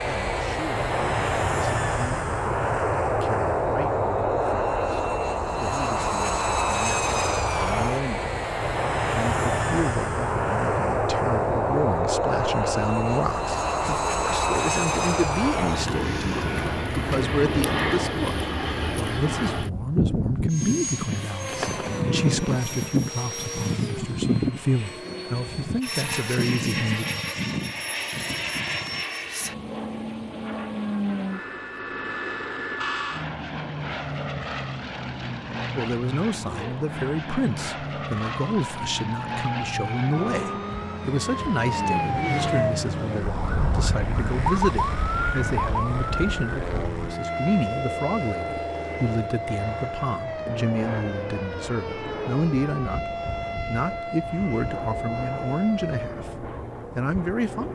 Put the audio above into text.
Splashing sound on the rocks. Of course, there isn't going to be any story tomorrow, because we're at the end of this book. Well, it's as warm can be, declared Alice, and she splashed a few drops upon the rooster so he could feel it. Now, if you think that's a very easy thing to do. Well, there was no sign of the fairy prince, and the goldfish had not come to show him the way. It was such a nice day that Mr. and Mrs. Wibblewobble decided to go visit him, as they had an invitation to call Mrs. Greenie, the frog lady, who lived at the end of the pond. Jimmy Allen didn't deserve it. No, indeed, I'm not. Not if you were to offer me an orange and a half. And I'm very fond